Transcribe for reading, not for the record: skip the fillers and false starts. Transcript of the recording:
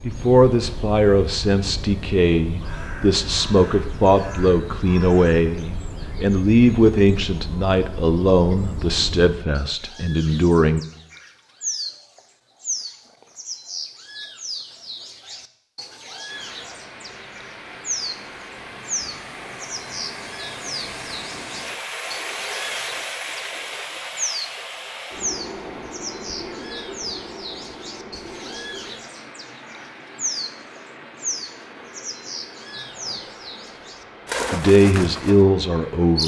Before this fire of sense decay, this smoke of thought blow clean away, and leave with ancient night alone the steadfast and enduring. Today his ills are over.